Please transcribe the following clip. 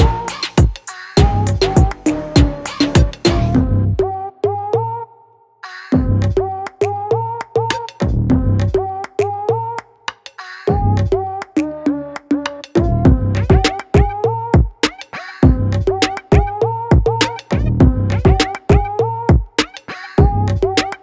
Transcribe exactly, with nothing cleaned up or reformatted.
(no speech)